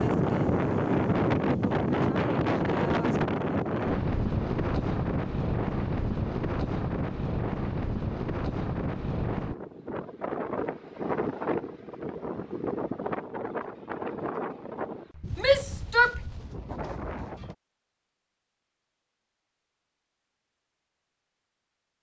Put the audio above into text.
(no speech)